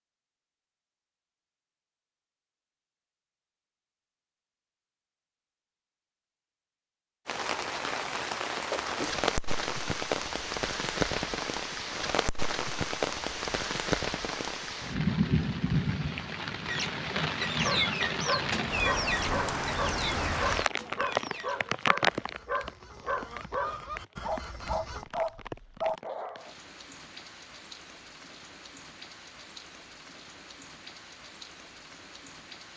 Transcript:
(no speech)